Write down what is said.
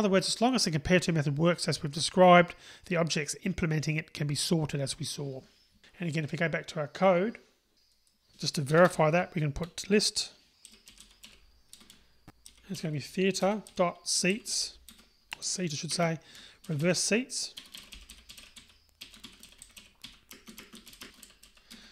In other words, as long as the compare to method works as we've described, the objects implementing it can be sorted as we saw. And again, if we go back to our code, just to verify that, we can put list. It's going to be theatre.seats, or seat I should say, reverse seats.